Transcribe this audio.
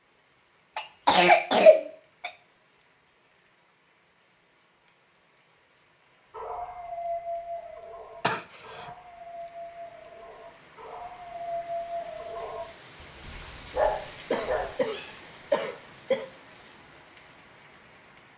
(no speech)